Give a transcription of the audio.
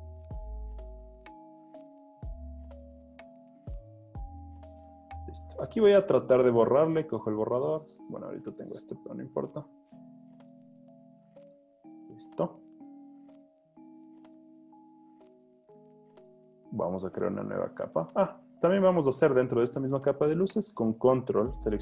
Listo. Aquí voy a tratar de borrarle, cojo el borrador. Bueno, ahorita tengo este, pero no importa. Listo. Vamos a crear una nueva capa. También vamos a hacer dentro de esta misma capa de luces, con control, seleccionar